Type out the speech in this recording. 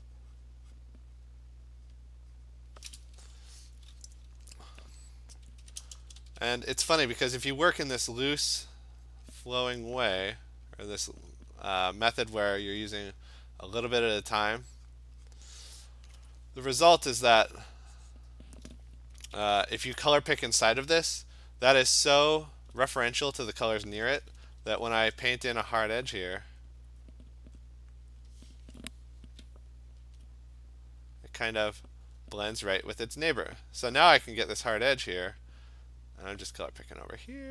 And it's funny because if you work in this loose flowing way, or this method where you're using a little bit at a time, the result is that if you color pick inside of this, that is so referential to the colors near it that when I paint in a hard edge here, it kind of blends right with its neighbor. So now I can get this hard edge here, and I'm just color picking over here.